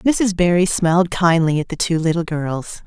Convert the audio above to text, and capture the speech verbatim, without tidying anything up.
Missus Barry smiled kindly at the two little girls.